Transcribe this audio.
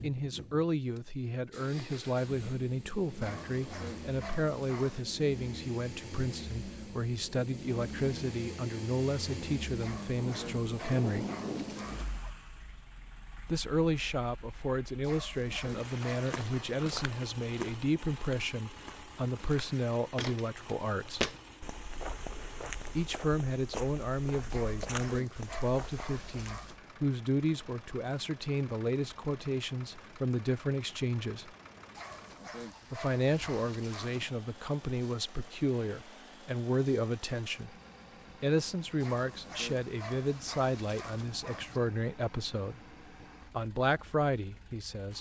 In his early youth he had earned his livelihood in a tool factory, and apparently with his savings he went to Princeton, where he studied electricity under no less a teacher than the famous Joseph Henry. This early shop affords an illustration of the manner in which Edison has made a deep impression on the personnel of the electrical arts. Each firm had its own army of boys numbering from 12 to 15, whose duties were to ascertain the latest quotations from the different exchanges. The financial organization of the company was peculiar and worthy of attention. Edison's remarks shed a vivid sidelight on this extraordinary episode. On Black Friday, he says,